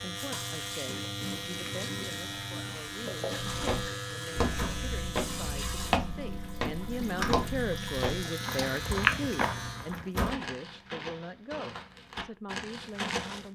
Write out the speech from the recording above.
And what, I say, would be the best limit for our rulers when they are considering the size of the state and the amount of territory which they are to include, and beyond which they will not go, said Monty, laying a hand on